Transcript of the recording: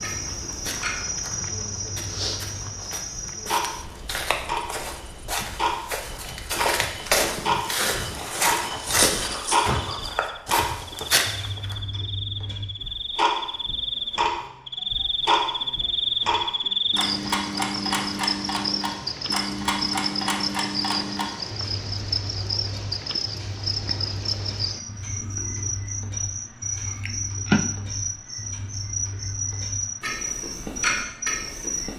(no speech)